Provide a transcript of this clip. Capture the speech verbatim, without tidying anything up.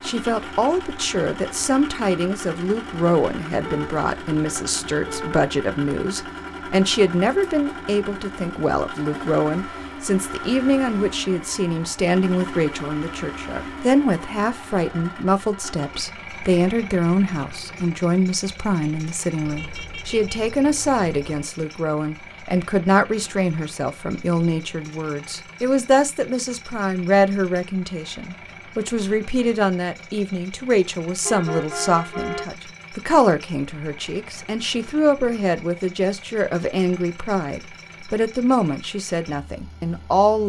She felt all but sure that some tidings of Luke Rowan had been brought in Missus Sturt's budget of news, and she had never been able to think well of Luke Rowan since the evening on which she had seen him standing with Rachel in the churchyard. Then, with half-frightened, muffled steps, they entered their own house and joined Missus Prime in the sitting room. She had taken a side against Luke Rowan, and could not restrain herself from ill-natured words. It was thus that Missus Prime read her recantation, which was repeated on that evening to Rachel with some little softening touch. The color came to her cheeks, and she threw up her head with a gesture of angry pride, but at the moment she said nothing. In all